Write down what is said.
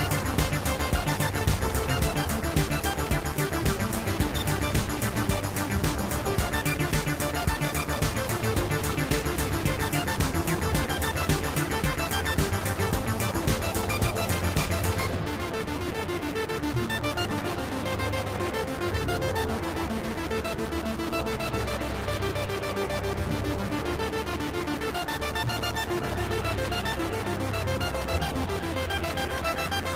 (no speech)